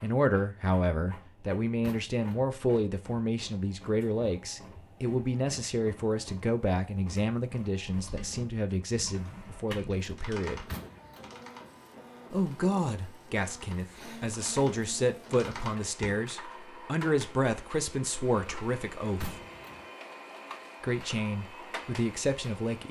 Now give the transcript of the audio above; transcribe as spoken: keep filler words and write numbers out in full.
In order, however, that we may understand more fully the formation of these greater lakes, it will be necessary for us to go back and examine the conditions that seem to have existed before the glacial period. "Oh God!" gasped Kenneth, as the soldier set foot upon the stairs. Under his breath, Crispin swore a terrific oath. Great Chain, with the exception of Lake